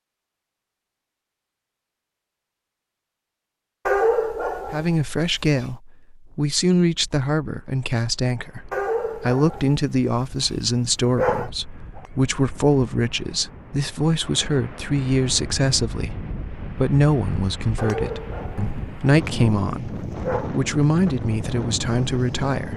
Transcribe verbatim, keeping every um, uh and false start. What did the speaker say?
Having a fresh gale, we soon reached the harbor and cast anchor. I looked into the offices and storerooms, which were full of riches. This voice was heard three years successively, but no one was converted. Night came on, which reminded me that it was time to retire.